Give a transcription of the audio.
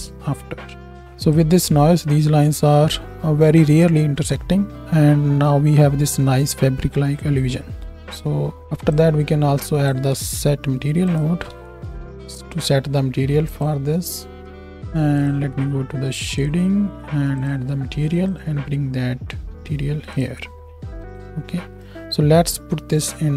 after. So with this noise, these lines are very rarely intersecting, and now we have this nice fabric like illusion. So after that we can also add the set material node to set the material for this. And let me go to the shading and add the material and bring that material here. Okay, so let's put this in